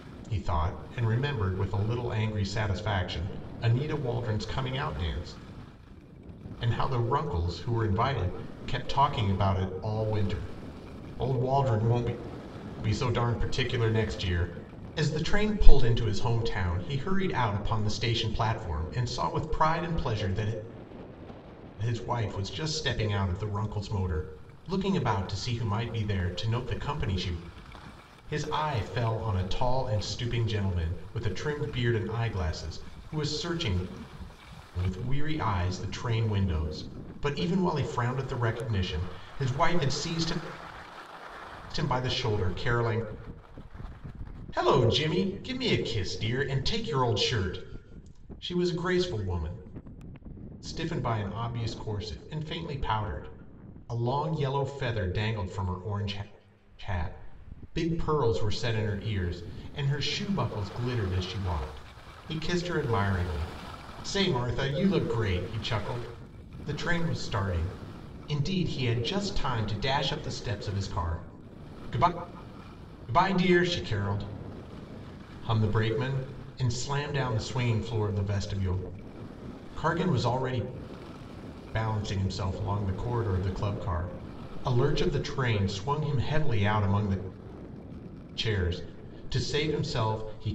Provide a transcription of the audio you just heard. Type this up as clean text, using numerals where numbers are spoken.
he thought, and remembered with a little angry satisfaction Anita Waldron's coming out dance, and how the Runkles, who were invited, kept talking about it all winter. Old Waldron won't be so darn particular next year. As the train pulled into his hometown, he hurried out upon the station platform and saw with pride and pleasure that his wife was just stepping out of the Runkles' motor, looking about to see who might be there to note the company she was. His eye fell on a tall and stooping gentleman with a trimmed beard and eyeglasses, who was searching with weary eyes the train windows. But even while he frowned at the recognition, his wife had seized him by the shoulder, caroling, "Hello, Jimmy, give me a kiss, dear, and take your old shirt." She was a graceful woman, stiffened by an obvious corset and faintly powdered. A long yellow feather dangled from her orange hat. Big pearls were set in her ears, and her shoe buckles glittered as she walked. He kissed her admiringly. "Say, Martha, you look great," he chuckled. The train was starting. Indeed, he had just time to dash up the steps of his car. Goodbye, dear," she caroled, hummed the brakeman, and slammed down the swinging floor of the vestibule. Cargan was already balancing himself along the corridor of the club car. A lurch of the train swung him heavily out among the chairs. To save himself, he